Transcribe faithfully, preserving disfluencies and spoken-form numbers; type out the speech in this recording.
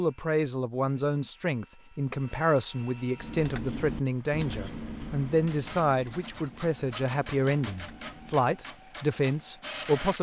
appraisal of one's own strength in comparison with the extent of the threatening danger, and then decide which would presage a happier ending: flight, defense, or possibly